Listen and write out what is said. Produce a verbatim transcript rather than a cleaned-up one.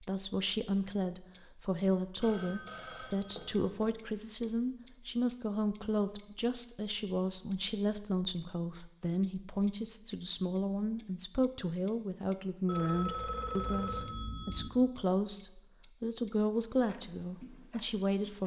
Thus was she unclad, for Hale had told her that, to avoid criticism, she must go home clothed just as she was when she left Lonesome Cove. Then he pointed to the smaller one and spoke to Hale without looking around. Bluegrass. At school closed, the little girl was glad to go, and she waited for